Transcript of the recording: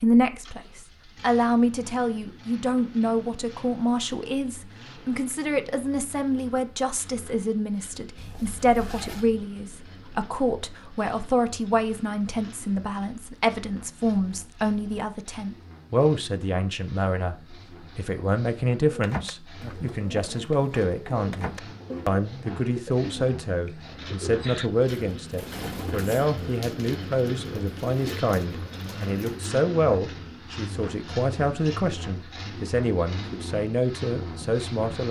In the next place, allow me to tell you, you don't know what a court-martial is, and consider it as an assembly where justice is administered instead of what it really is, a court where authority weighs 9/10 in the balance and evidence forms only the other 10. Well, said the ancient mariner, if it won't make any difference, you can just as well do it, can't you? The goody thought so too, and said not a word against it, for now he had new clothes of the finest kind, and he looked so well, she thought it quite out of the question, as anyone could say no to so smart a